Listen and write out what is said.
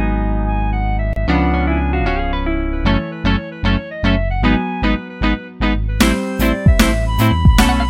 (no speech)